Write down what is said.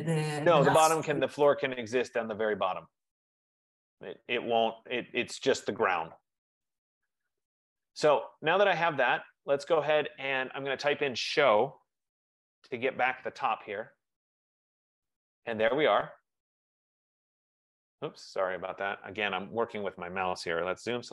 the floor can exist on the very bottom. It won't, it's just the ground. So now that I have that, let's go ahead and I'm going to type in show to get back to the top here. And there we are. Oops, sorry about that. Again, I'm working with my mouse here. Let's zoom.